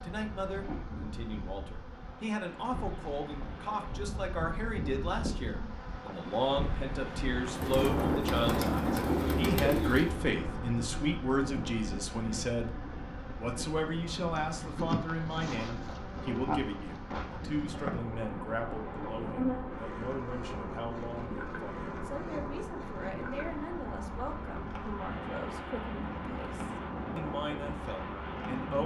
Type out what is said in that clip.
"Good night, Mother," continued Walter. "He had an awful cold and coughed just like our Harry did last year." And the long pent-up tears flowed from the child's eyes. He had great faith in the sweet words of Jesus when he said, "Whatsoever you shall ask the Father in my name, he will give it you." The two struggling men grappled below him, had no notion of how long they had fought. "So their reason for it, and they are nonetheless welcome," remarked Rose, quickening her pace. "In mine unfelt, and